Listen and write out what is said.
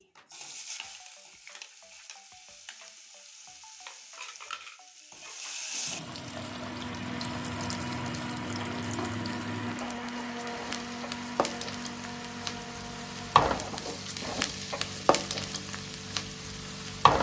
(no speech)